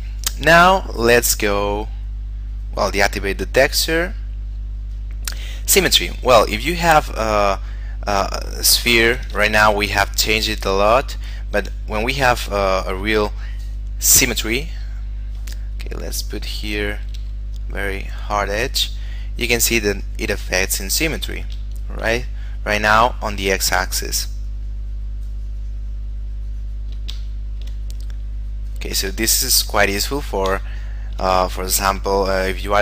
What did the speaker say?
Now let's go, well, deactivate the texture. Symmetry. Well, if you have a sphere, right now we have changed it a lot, but when we have a real symmetry, okay, let's put here very hard edge, you can see that it affects in symmetry, right now on the x-axis. Okay, so this is quite useful for example, if you are